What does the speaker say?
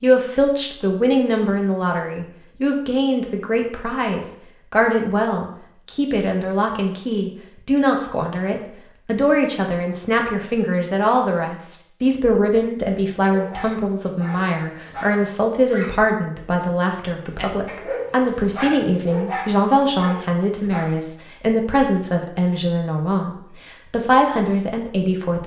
You have filched the winning number in the lottery. You have gained the great prize. Guard it well. Keep it under lock and key. Do not squander it. Adore each other and snap your fingers at all the rest. These beribboned and beflowered tumbrils of mire are insulted and pardoned by the laughter of the public. On the preceding evening, Jean Valjean handed to Marius, in the presence of M. Gillenormand, the 584th